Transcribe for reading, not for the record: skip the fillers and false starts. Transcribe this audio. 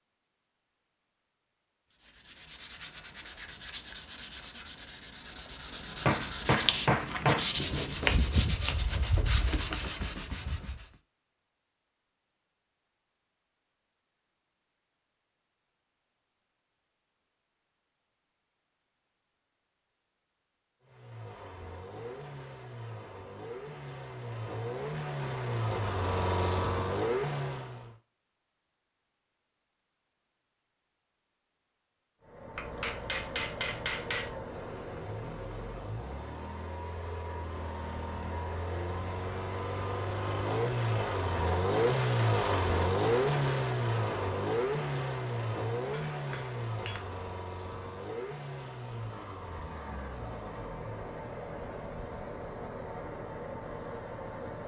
(no speech)